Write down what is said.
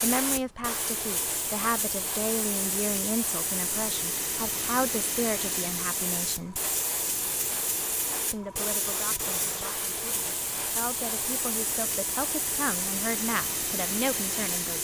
The memory of past defeat, the habit of daily enduring insult and oppression, had cowed the spirit of the unhappy nation. The political doctrines of Jackson City held that a people who spoke the Celtic tongue and heard Mass could have no concern in those